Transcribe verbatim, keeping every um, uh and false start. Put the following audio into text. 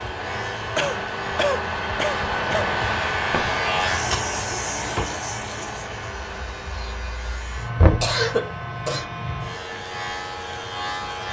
(no speech)